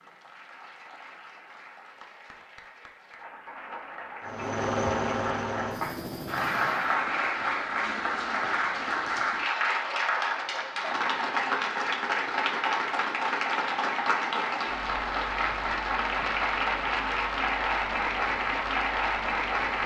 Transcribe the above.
(no speech)